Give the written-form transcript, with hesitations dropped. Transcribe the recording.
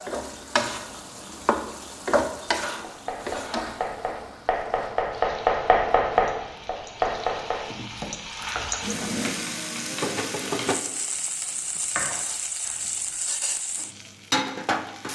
(no speech)